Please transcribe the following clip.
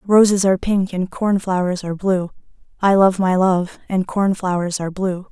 Roses are pink and cornflowers are blue. I love my love, and cornflowers are blue.